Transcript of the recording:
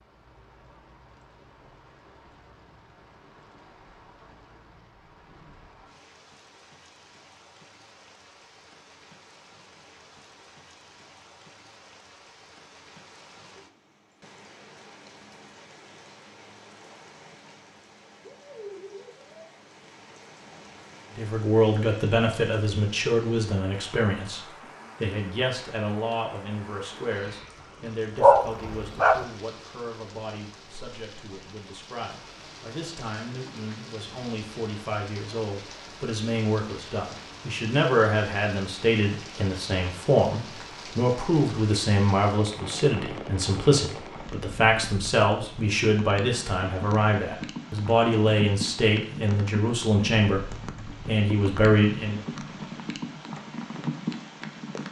Everett World got the benefit of his matured wisdom and experience. They had guessed at a law of inverse squares, and their difficulty was to prove what curve a body subject to it would describe. By this time, Newton was only 45 years old, but his main work was done. We should never have had them stated in the same form, nor proved with the same marvelous lucidity and simplicity, but the facts themselves we should by this time have arrived at. His body lay in state in the Jerusalem chamber, and he was buried in